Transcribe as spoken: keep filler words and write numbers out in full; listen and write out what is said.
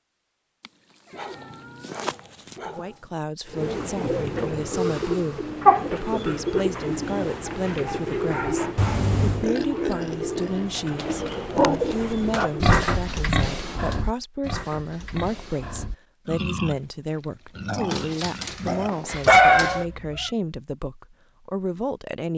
White clouds floated softly over the summer blue. The poppies blazed in scarlet splendor through the grass. The bearded barley stood in sheaves, while through the meadows to Brackenside that prosperous farmer, Mark Brace, led his men to their work. He absolutely lacked the moral sense that would make her ashamed of the book, or revolt at any